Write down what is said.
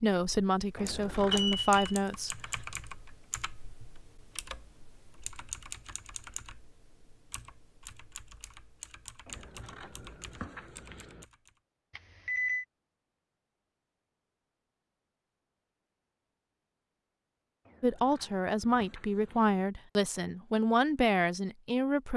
No, said Monte Cristo, folding the 5 notes. But alter as might be required. Listen, when one bears an irreproachable